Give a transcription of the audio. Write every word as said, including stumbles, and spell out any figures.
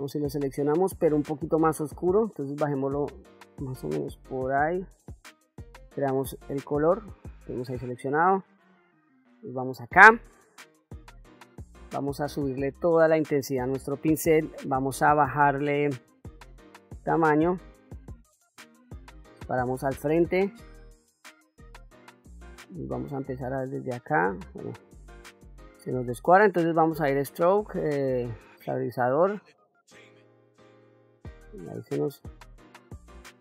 Si lo seleccionamos pero un poquito más oscuro, entonces bajémoslo más o menos por ahí, creamos el color, tenemos ahí seleccionado, y vamos acá, vamos a subirle toda la intensidad a nuestro pincel, vamos a bajarle tamaño, paramos al frente y vamos a empezar a desde acá. Bueno, se nos descuadra, entonces vamos a ir a stroke, eh, estabilizador. Ahí se nos